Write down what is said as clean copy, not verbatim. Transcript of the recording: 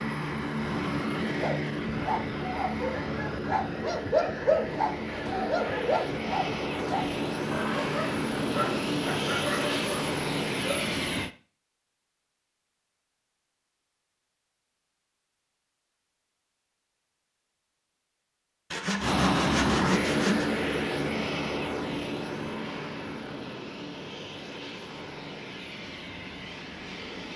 (no speech)